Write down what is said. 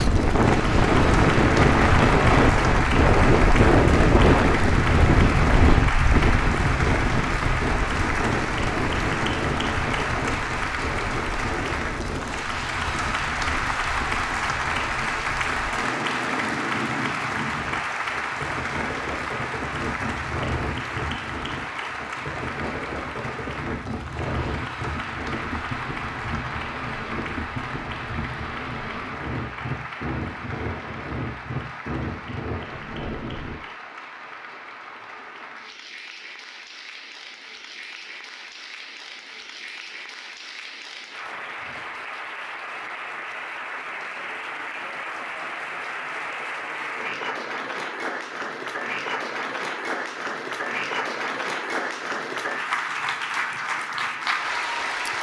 (no speech)